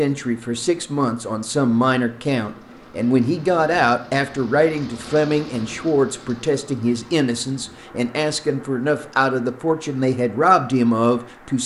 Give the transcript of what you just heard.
penitentiary for 6 months on some minor count, and when he got out, after writing to Fleming and Schwartz protesting his innocence and asking for enough out of the fortune they had robbed him of to